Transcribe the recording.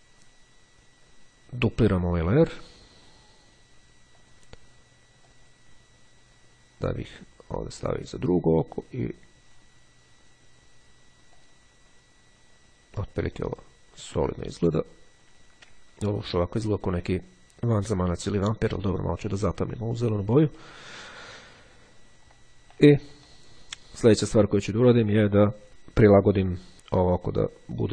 Dupliramo ovaj layer. Da bih ovdje stavio za drugo oko i otprilike ovo solidno izgleda. Ovo što ovako izgleda kao neki vanzemanac ili vampir, ali dobro, malo ću da zatamnimo ovu zelenu boju. I sljedeća stvar koju ću da uradim je da prilagodim ovo oko da bude